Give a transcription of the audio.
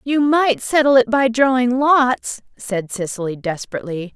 "You might settle it by drawing lots," said Cicely desperately.